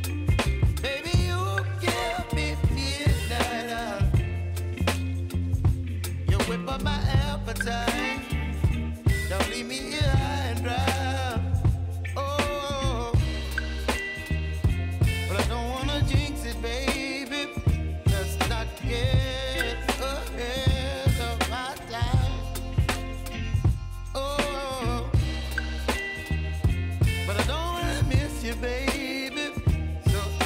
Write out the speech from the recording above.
Baby, you give me midnight. You whip up my appetite. Don't leave me here high and dry. Oh, but I don't wanna jinx it, baby. Let's not get ahead of my time. Oh, but I don't wanna miss you, baby.